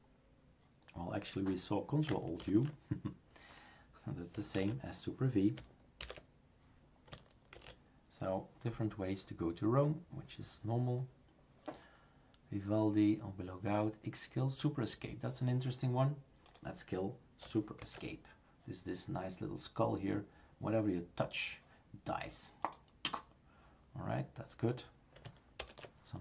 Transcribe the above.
Well, actually we saw console alt U. That's the same as Super V. So different ways to go to Rome, which is normal. Vivaldi, I'll be log out. Xskill Super Escape, that's an interesting one. Let's kill Super Escape. This nice little skull here. Whatever you touch dies. Alright, that's good. Some